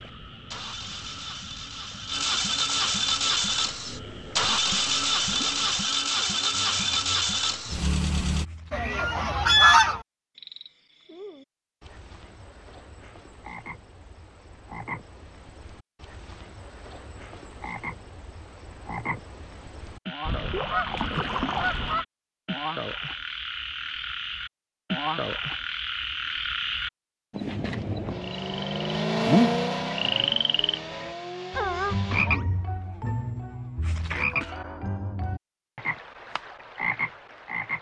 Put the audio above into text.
(no speech)